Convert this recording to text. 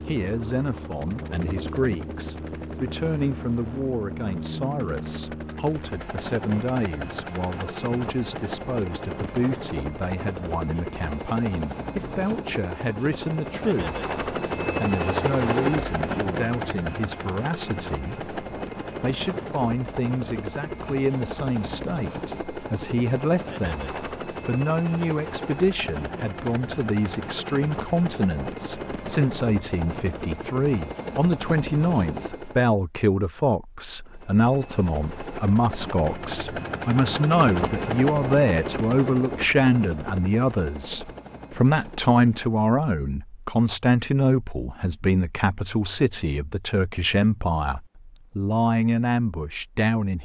Here Xenophon and his Greeks, returning from the war against Cyrus, halted for 7 days while the soldiers disposed of the booty they had won in the campaign. If Boucher had written the truth, and there was no reason for doubting his veracity, they should find things exactly in the same state as he had left them, for no new expedition had gone to these extreme continents since 1853. On the 29th, Bell killed a fox, and Altamont a musk ox. I must know that you are there to overlook Shandon and the others. From that time to our own, Constantinople has been the capital city of the Turkish Empire, lying in ambush down in